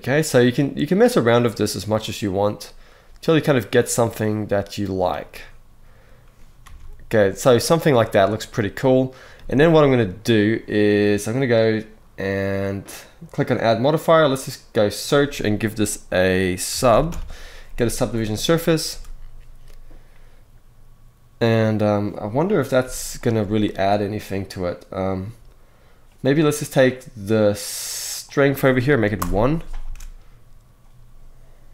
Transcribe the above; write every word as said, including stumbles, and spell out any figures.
Okay, so you can you can mess around with this as much as you want until you kind of get something that you like. Okay, so something like that looks pretty cool. And then what I'm going to do is I'm going to go and click on add modifier. Let's just go search and give this a sub. Get a subdivision surface. And um, I wonder if that's going to really add anything to it. Um, maybe let's just take the strength over here and make it one.